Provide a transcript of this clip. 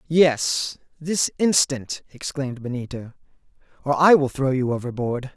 "Yes, this instant," exclaimed Benito, "or I will throw you overboard."